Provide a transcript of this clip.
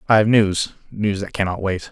I have news that cannot wait.